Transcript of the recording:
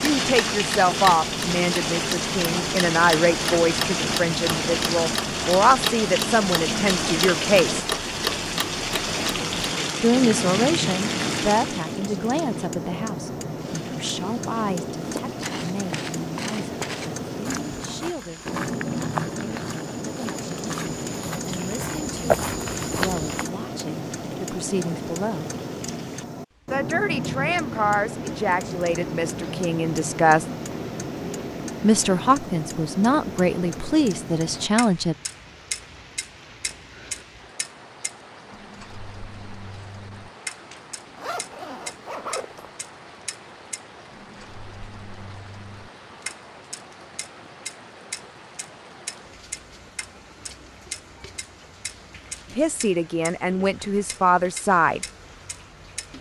You take yourself off, commanded Mr. King in an irate voice to the French individual, or I'll see that someone attends to your case. During this oration, Beth happened to glance up at the house, and her sharp eyes detected a man in the eyes of shielded and listening to, as well as watching, the proceedings below. The dirty tram cars, ejaculated Mr. King in disgust. Mr. Hawkins was not greatly pleased that his challenge had his seat again and went to his father's side.